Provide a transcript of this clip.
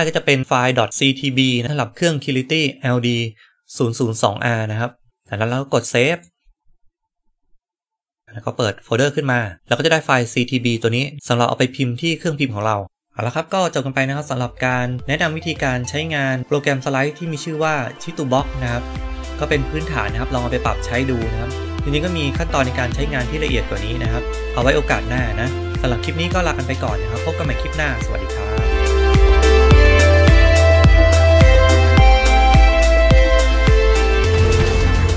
ก็จะเป็นไฟล์ .ctb สำหรับเครื่อง Qility LD 002R นะครับจากนั้นเราก็กดเซฟแล้วก็เปิดโฟลเดอร์ขึ้นมาแล้วก็จะได้ไฟล์ CTB ตัวนี้สำหรับเอาไปพิมพ์ที่เครื่องพิมพ์ของเราเอาละครับก็จบกันไปนะครับสำหรับการแนะนำวิธีการใช้งานโปรแกรมสไลด์ที่มีชื่อว่า Chitubox นะครับก็เป็นพื้นฐานนะครับลองเอาไปปรับใช้ดูนะครับทีนี้ก็มีขั้นตอนในการใช้งานที่ละเอียดกว่านี้นะครับเอาไว้โอกาสหน้านะสำหรับคลิปนี้ก็ลากันไปก่อนนะครับพบกันใหม่คลิปหน้าสวัสดีครับ